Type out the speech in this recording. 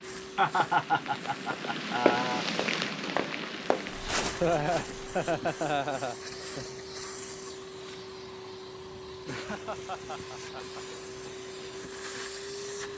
(no speech)